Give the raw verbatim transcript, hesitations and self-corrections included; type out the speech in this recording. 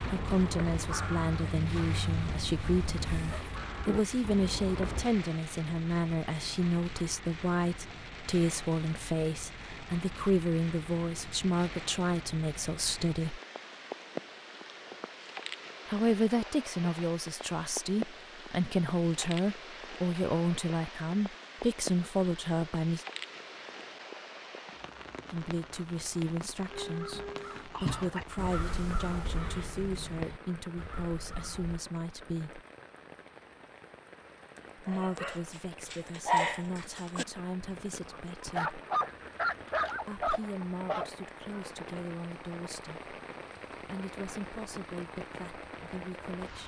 Her countenance was blander than usual as she greeted her. There was even a shade of tenderness in her manner as she noticed the white, tear-swollen face and the quiver in the voice which Margaret tried to make so steady. However, that Dixon of yours is trusty, and can hold her, or your own till I come. Dixon followed her by mis- and glid to receive instructions, but with a private injunction to soothe her into repose as soon as might be. Margaret was vexed with herself for not having timed her visit better. Up he and Margaret stood close together on the doorstep, and it was impossible but that the recollection